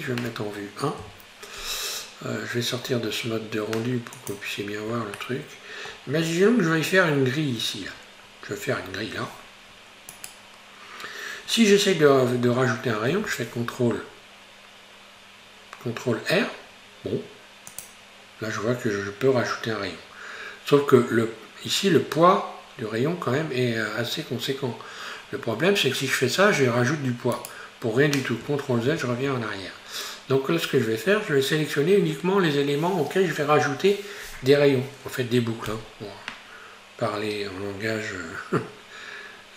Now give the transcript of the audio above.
Je vais mettre en vue 1. Je vais sortir de ce mode de rendu pour que vous puissiez bien voir le truc. Imaginons que je vais faire une grille ici. Là. Je vais faire une grille là. Si j'essaye de rajouter un rayon, je fais CTRL R. Bon. Là, je vois que je peux rajouter un rayon. Sauf que ici, le poids du rayon, quand même, est assez conséquent. Le problème, c'est que si je fais ça, je rajoute du poids. Pour rien du tout. CTRL Z, je reviens en arrière. Donc là, ce que je vais faire, je vais sélectionner uniquement les éléments auxquels je vais rajouter des rayons. En fait, des boucles. Hein, pour parler en langage